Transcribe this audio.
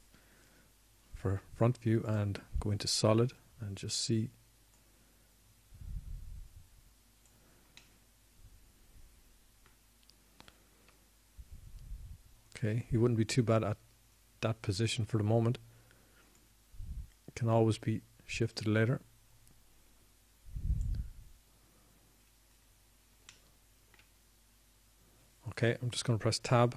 for front view and go into solid and just see. Okay, he wouldn't be too bad at that position for the moment. It can always be shifted later. Okay, I'm just going to press tab